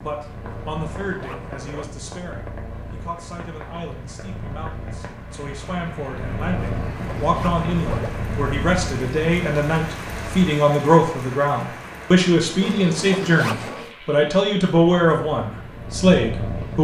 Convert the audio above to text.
But on the third day, as he was despairing, he caught sight of an island steep in mountains. So he swam for it and landing, walked on inland, where he rested a day and a night, feeding on the growth of the ground. Wish you a speedy and safe journey, but I tell you to beware of one, Slade,